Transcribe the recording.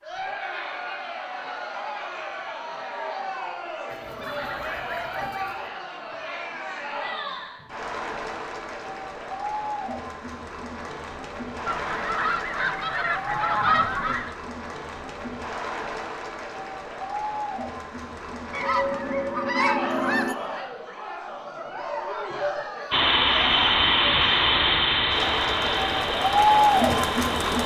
(no speech)